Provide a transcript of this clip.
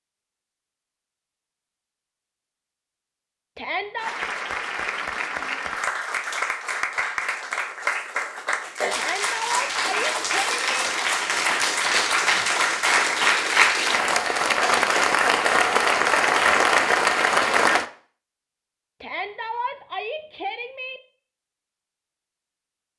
10 dollars.